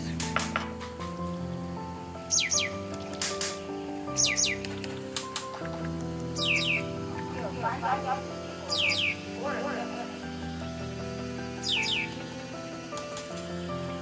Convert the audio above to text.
(no speech)